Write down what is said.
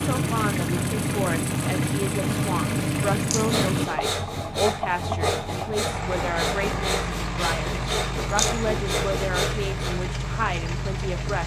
so fond of reaching forth as he is of swamps, rough little hillsides, old pastures, and places where there are great masses of briars, rocky ledges where there are caves in which to hide and plenty of rest